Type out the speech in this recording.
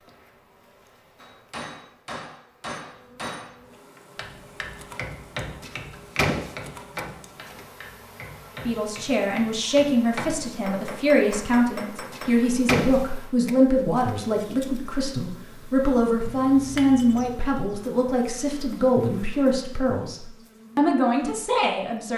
Beetle's chair and was shaking her fist at him with a furious countenance. Here he sees a brook whose limpid waters, like liquid crystal, ripple over fine sands and white pebbles that look like sifted gold and purest pearls. I'm a-going to say, observed